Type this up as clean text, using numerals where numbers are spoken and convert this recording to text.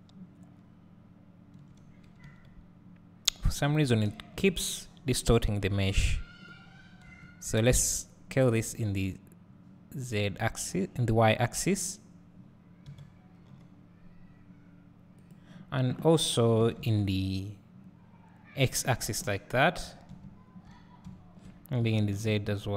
For some reason it keeps distorting the mesh. So let's scale this in the Z axis, in the Y axis, and also in the X axis like that, and in the Z as well.